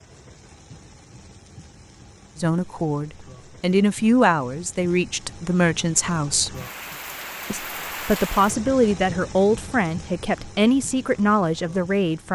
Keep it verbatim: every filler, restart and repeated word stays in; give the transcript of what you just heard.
his own accord, and in a few hours they reached the merchant's house. But the possibility that her old friend had kept any secret knowledge of the raid from